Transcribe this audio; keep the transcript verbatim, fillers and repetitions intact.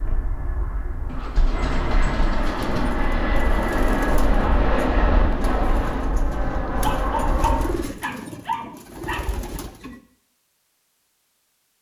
(no speech)